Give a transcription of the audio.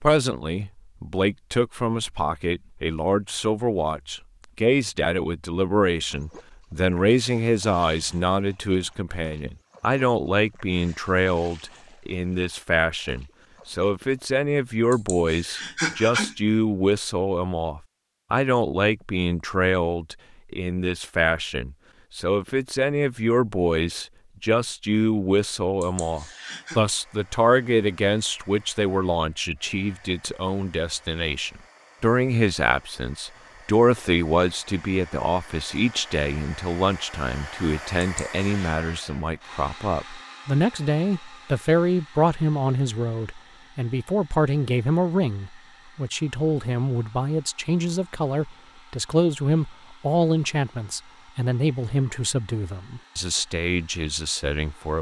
Presently, Blake took from his pocket a large silver watch, gazed at it with deliberation, then raising his eyes, nodded to his companion. "I don't like being trailed in this fashion, so if it's any of your boys, just you whistle 'em off." "I don't like being trailed in this fashion, so if it's any of your boys, just you whistle 'em off." Thus, the target against which they were launched achieved its own destination. During his absence, Dorothy was to be at the office each day until lunchtime to attend to any matters that might crop up. The next day, the fairy brought him on his road, and before parting gave him a ring, which she told him would by its changes of color disclose to him all enchantments and enable him to subdue them. The stage is a setting for